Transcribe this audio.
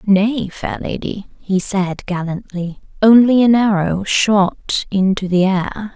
"Nay, fair lady," he said gallantly, "only an arrow shot into the air.